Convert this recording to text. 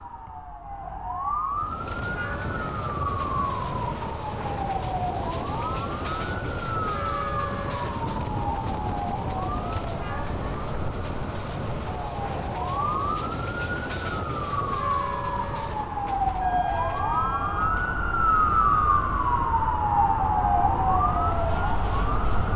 (no speech)